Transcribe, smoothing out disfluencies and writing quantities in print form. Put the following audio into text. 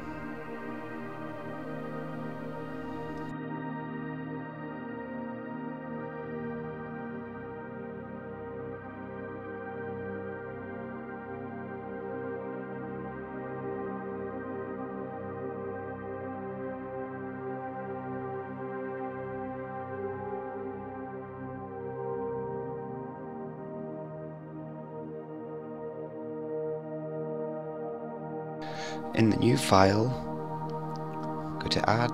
In the new file, go to Add,